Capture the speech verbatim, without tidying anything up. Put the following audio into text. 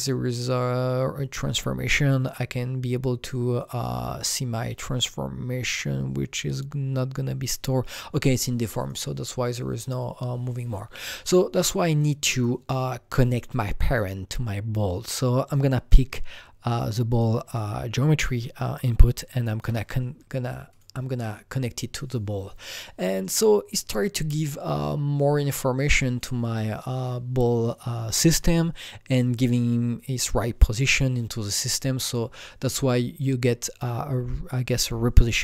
there is a, a transformation, I can be able to uh, see my transformation, which is not gonna be stored. Okay, it's in deform, so that's why there is no uh, moving more. So that's why I need to uh, connect my parent to my ball. So I'm gonna pick uh, the ball uh, geometry uh, input, and I'm gonna con gonna I'm gonna connect it to the ball. And so it started to give uh, more information to my uh, ball uh, system and giving its right position into the system. So that's why you get, uh, a, I guess, a reposition